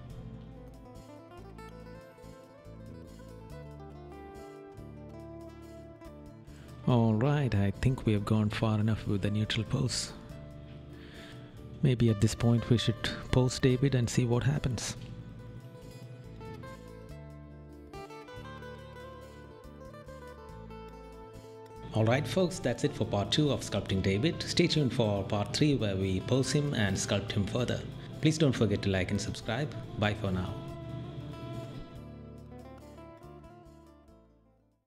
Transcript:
Alright, I think we have gone far enough with the neutral pose. Maybe at this point we should pose David and see what happens. Alright folks, that's it for part 2 of sculpting David. Stay tuned for part 3 where we pose him and sculpt him further. Please don't forget to like and subscribe. Bye for now.